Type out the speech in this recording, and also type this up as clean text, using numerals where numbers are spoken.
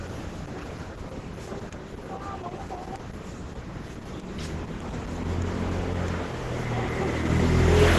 (no speech)